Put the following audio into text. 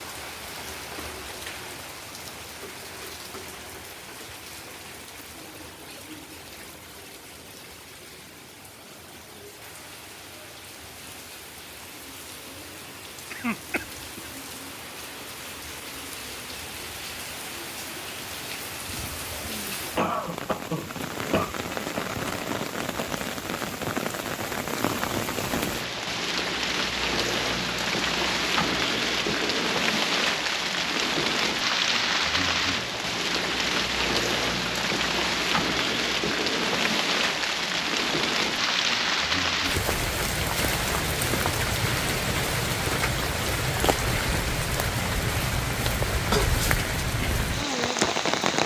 (no speech)